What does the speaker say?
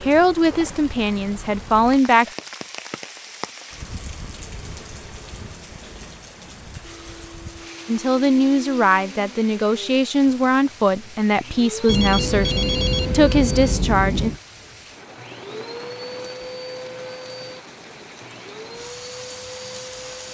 Harold with his companions had fallen back. Until the news arrived that the negotiations were on foot and that peace was now certain. He took his discharge and